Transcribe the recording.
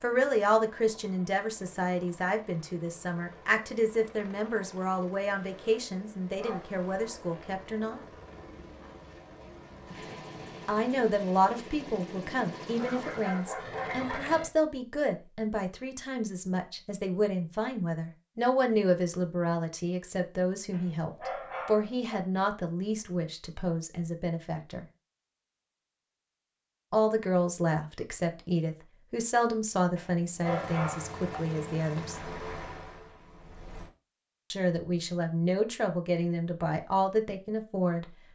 For really all the Christian Endeavor societies I've been to this summer acted as if their members were all away on vacations and they didn't care whether school kept or not. I know that a lot of people will come even if it rains, and perhaps they'll be good and buy 3 times as much as they would in fine weather. No one knew of his liberality except those whom he helped, for he had not the least wish to pose as a benefactor. All the girls laughed except Edith, who seldom saw the funny side of things as quickly as the others. Sure that we shall have no trouble getting them to buy all that they can afford,